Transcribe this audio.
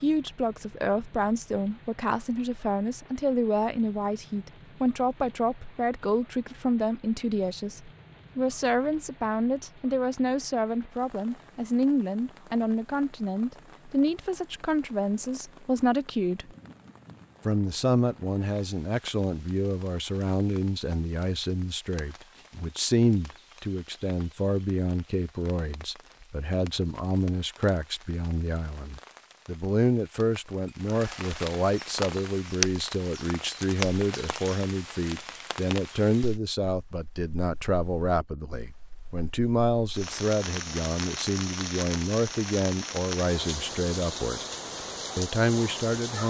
Huge blocks of earth-brown stone were cast into the furnace until they were in a white heat, when drop by drop red gold trickled from them into the ashes. Where servants abounded and there was no servant problem, as in England and on the Continent, the need for such contrivances was not acute. From the summit one has an excellent view of our surroundings and the ice in the strait, which seemed to extend far beyond Cape Royds, but had some ominous cracks beyond the island. The balloon at first went north with a light southerly breeze till it reached 300 or 400 feet. Then it turned to the south, but did not travel rapidly. When 2 miles of thread had gone, it seemed to be going north again or rising straight upward. By the time we started home,